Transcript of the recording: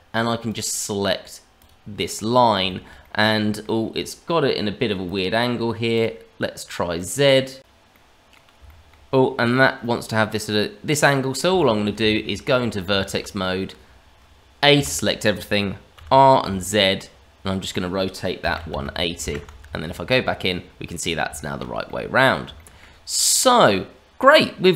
and I can just select this line, and oh, it's got it in a bit of a weird angle here. Let's try Z. Oh, and that wants to have this at this angle, so all I'm going to do is go into vertex mode, A to select everything, R and Z, and I'm just going to rotate that 180. And then if I go back in, we can see that's now the right way round. So, great, we've